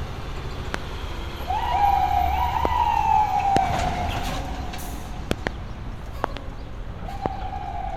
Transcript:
(no speech)